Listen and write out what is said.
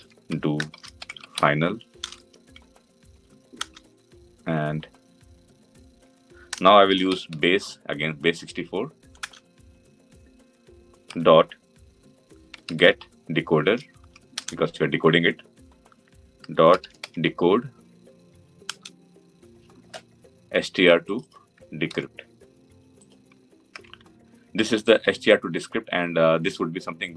do final, and now I will use base, again base64 dot get decoder, because we are decoding it, dot decode str to decrypt. This is the str to decrypt, and this would be something